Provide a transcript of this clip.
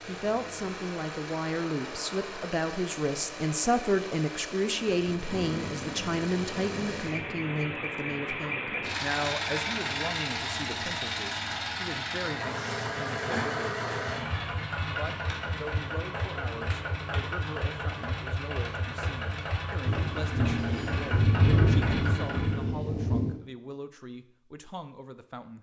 He felt something like a wire loop slipped about his wrist, and suffered an excruciating pain as the Chinaman tightened the connecting link of the native hand. Now, as he was longing to see the princesses, he was very anxious to come to a river to bathe. But, though he rowed for hours, a river or fountain was nowhere to be seen. Fearing lest he should need water, she hid himself in the hollow trunk of a willow tree which hung over the fountain.